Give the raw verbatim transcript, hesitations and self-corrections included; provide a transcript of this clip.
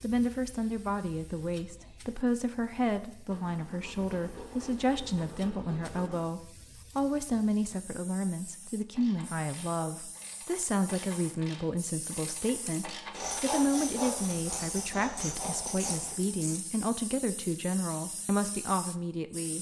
The bend of her slender body at the waist, the pose of her head, the line of her shoulder, the suggestion of dimple in her elbow, all were so many separate allurements to the kindling eye of love. This sounds like a reasonable and sensible statement, but the moment it is made, I retract it as quite misleading and altogether too general. I must be off immediately.